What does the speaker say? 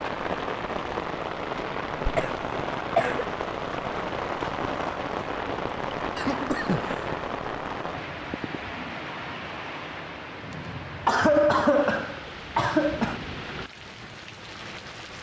(no speech)